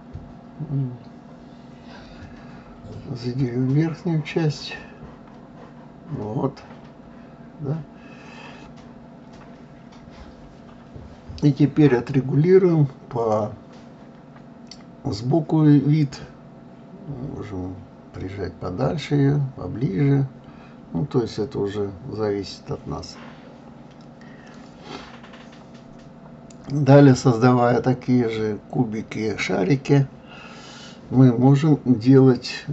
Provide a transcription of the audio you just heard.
Заделю верхнюю часть. Вот. Да. И теперь отрегулируем по сбоку вид. Можем прижать подальше ее, поближе. Ну, то есть это уже зависит от нас. Далее, создавая такие же кубики, шарики, мы можем делать